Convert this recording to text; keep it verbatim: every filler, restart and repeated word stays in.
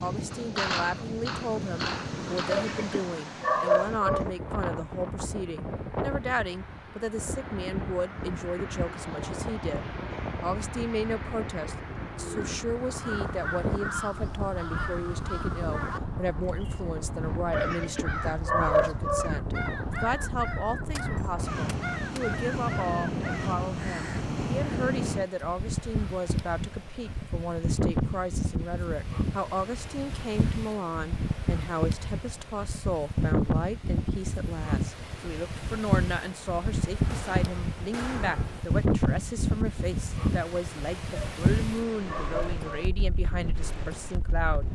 Augustine then laughingly told him what they had been doing, and went on to make fun of the whole proceeding, never doubting but that the sick man would enjoy the joke as much as he did. Augustine made no protest, so sure was he that what he himself had taught him before he was taken ill would have more influence than a rite administered without his knowledge or consent. With God's help, all things were possible. He would give up all and follow him. He had heard, he said, that Augustine was about to compete for one of the state prizes in rhetoric, how Augustine came to Milan, and how his tempest-tossed soul found light and peace at last. So he looked for Norna and saw her safe beside him, flinging back the wet tresses from her face that was like the full moon glowing radiant behind a dispersing cloud.